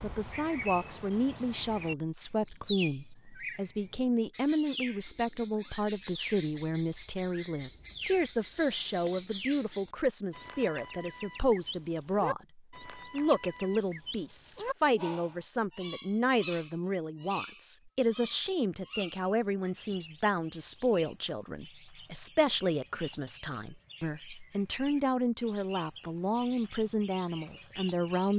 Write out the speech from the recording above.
but the sidewalks were neatly shoveled and swept clean, as became the eminently respectable part of the city where Miss Terry lived. Here's the first show of the beautiful Christmas spirit that is supposed to be abroad. Look at the little beasts fighting over something that neither of them really wants. It is a shame to think how everyone seems bound to spoil children, especially at Christmas time. And turned out into her lap the long-imprisoned animals and their round